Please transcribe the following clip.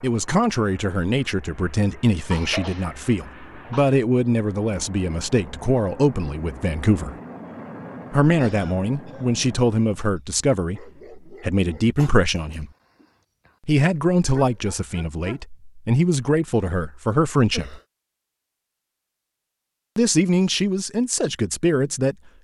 It was contrary to her nature to pretend anything she did not feel, but it would nevertheless be a mistake to quarrel openly with Vancouver. Her manner that morning, when she told him of her discovery, had made a deep impression on him. He had grown to like Josephine of late, and he was grateful to her for her friendship. This evening she was in such good spirits that